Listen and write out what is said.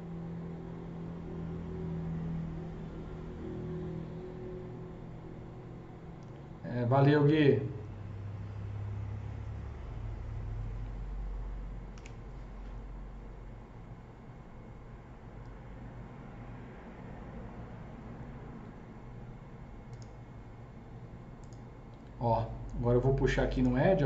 Valeu, Gui. Ó, agora eu vou puxar aqui no Edge.